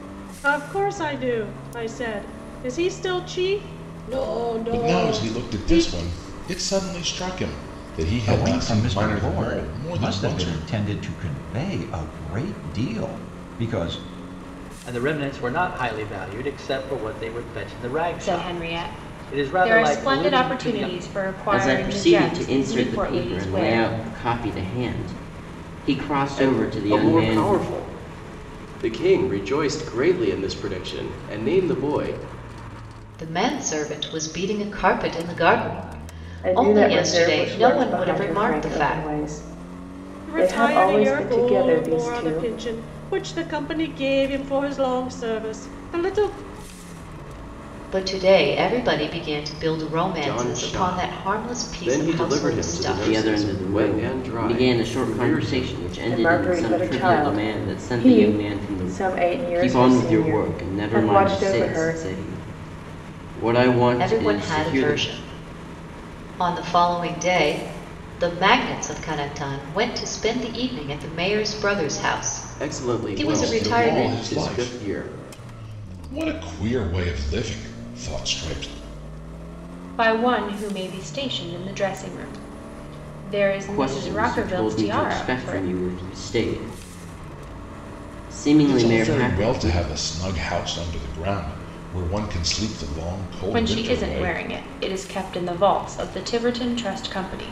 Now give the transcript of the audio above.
Of course I do, I said. Is he still chief? No. But now as he looked at this one, it suddenly struck him that he had not seen Mr. Lord must have been intended to convey a great deal, because... And the remnants were not highly valued except for what they would fetch in the rag shop. Said Henriette. It is rather there are splendid opportunities for acquiring the gems. As I proceeded to insert the paper and lay out the copy to hand, he crossed over to the young man. More powerful. The king rejoiced greatly in this prediction and named the boy. The manservant was beating a carpet in the garden. Only yesterday, no one would have remarked the fact. Retired a year ago more on a pension, which the company gave him for his long service. But today, everybody began to build romances upon that harmless piece of household stuff. At the other end of the room, began a short conversation which ended in some trivial demand that sent the young man from the keep on with your work and never mind the mistakes, said he. What I want everyone had a version. On the following day, the magnates of Canatan went to spend the evening at the mayor's brother's house. Excellently. He was a retired man. His 5th year. What a queer way of living, thought Stripes. By one who may be stationed in the dressing room. There is Mrs. Rockerville's tiara for you if you stayed. Seemingly, Mayor Packard. It's very well to have a snug house under the ground, where one can sleep the long, cold winter away. When she isn't wearing it, it is kept in the vaults of the Tiverton Trust Company.